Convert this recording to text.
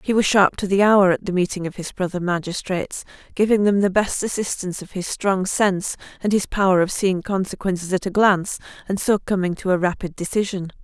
He was sharp to the hour at the meeting of his brother magistrates, giving them the best assistance of his strong sense and his power of seeing consequences at a glance, and so coming to a rapid decision.